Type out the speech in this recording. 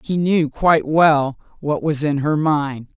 He knew quite well what was in her mind.